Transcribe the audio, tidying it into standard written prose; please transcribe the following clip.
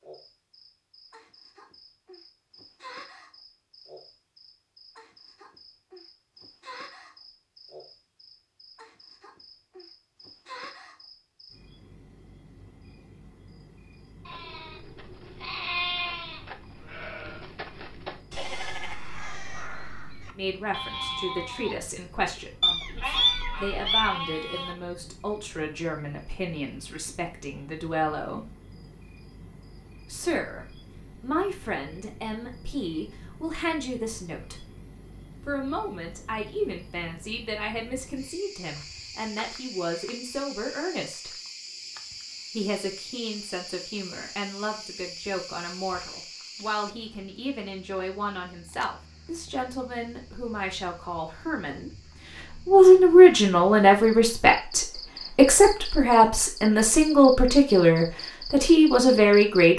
Made reference to the treatise in question. They abounded in the most ultra-German opinions respecting the duello. Sir, my friend M.P. will hand you this note. For a moment, I even fancied that I had misconceived him, and that he was in sober earnest. He has a keen sense of humor, and loves a good joke on a mortal, while he can even enjoy one on himself. This gentleman, whom I shall call Herman, was an original in every respect, except perhaps in the single particular that he was a very great